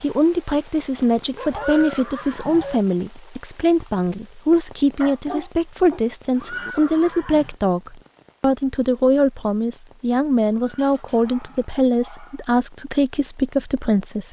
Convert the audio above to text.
He only practices magic for the benefit of his own family, explained Bungle, who was keeping at a respectful distance from the little black dog. According to the royal promise, the young man was now called into the palace and asked to take his pick of the princess.